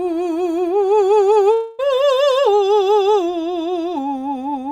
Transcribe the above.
(no speech)